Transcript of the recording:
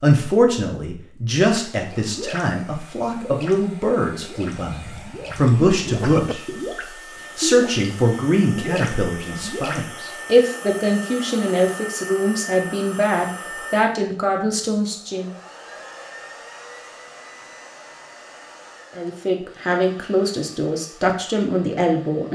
Unfortunately, just at this time, a flock of little birds flew by, from bush to bush, searching for green caterpillars and spiders. If the confusion in Elphic's rooms had been bad, that in Cardlestone's gym. Elphick, having closed his doors, touched him on the elbow